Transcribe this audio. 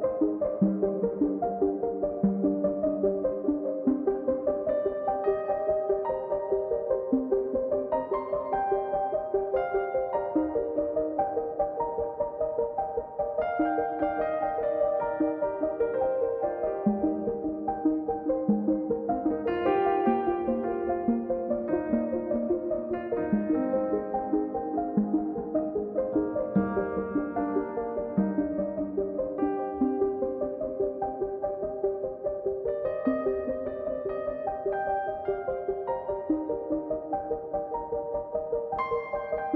(no speech)